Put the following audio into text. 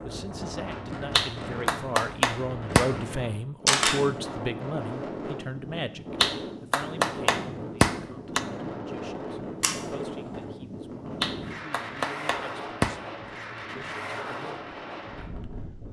But since his act did not get him very far, either on the road to fame or towards the big money, he turned to magic, and finally became one of the intercontinental magicians, boasting that he was one of the 3 experts in magicians of the world.